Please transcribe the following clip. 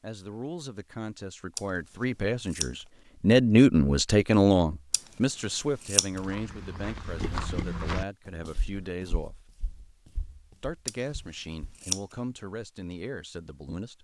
As the rules of the contest required 3 passengers, Ned Newton was taken along, Mr. Swift having arranged with the bank president so that the lad could have a few days off. "Start the gas machine, and we'll come to rest in the air," said the balloonist.